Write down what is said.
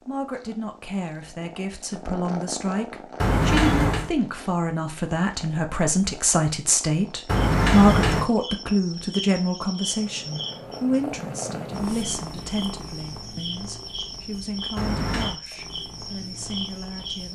Margaret did not care if their gifts had prolonged the strike. She did not think far enough for that in her present excited state. Margaret caught the clue to the general conversation, grew interested and listened attentively. She was inclined to blush for any singularity of